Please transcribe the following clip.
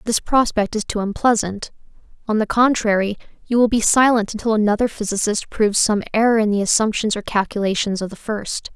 this prospect is too unpleasant. On the contrary, you will be silent until another physicist proves some error in the assumptions or calculations of the first.